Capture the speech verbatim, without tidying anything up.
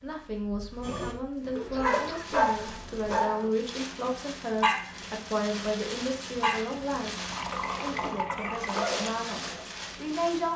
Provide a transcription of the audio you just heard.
Nothing was more common than for an entertainer to let down rich influx of feathers acquired by the industry of a long life, and eat it together with manna.